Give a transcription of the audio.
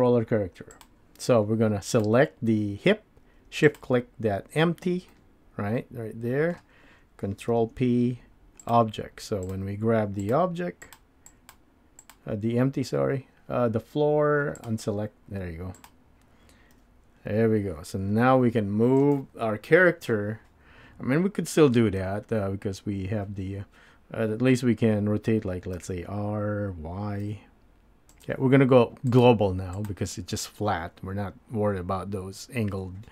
roller character. So we're gonna select the hip, shift click that empty, right there, Control P, object. So when we grab the object, the empty, the floor, unselect, there you go. There we go. So now we can move our character. I mean, we could still do that because we have the, at least we can rotate, like, let's say R, Y. Yeah, we're gonna go global now because it's just flat. We're not worried about those angled